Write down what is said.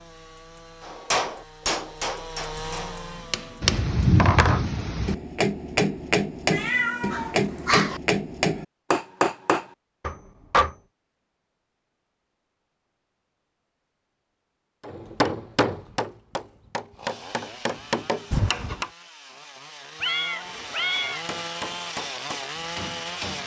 (no speech)